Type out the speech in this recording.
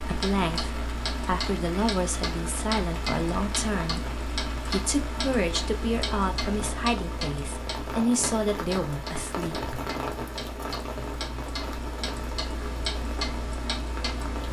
At length, after the lovers had been silent for a long time, he took courage to peer out from his hiding place, and he saw that they were asleep.